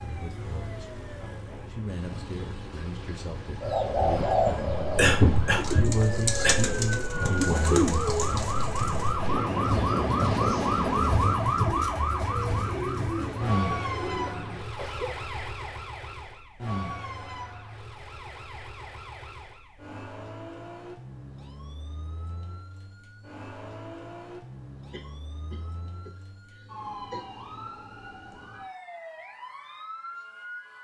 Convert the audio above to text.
She ran upstairs and used herself to she wasn't sleeping away.